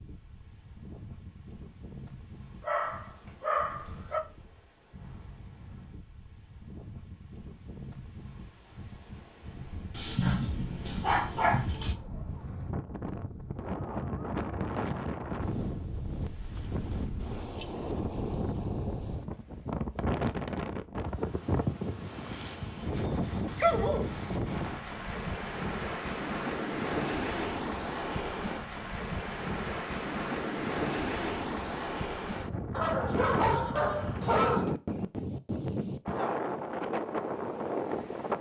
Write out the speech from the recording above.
So